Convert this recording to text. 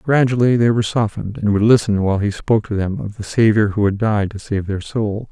Gradually they were softened and would listen while he spoke to them of the Savior who had died to save their soul.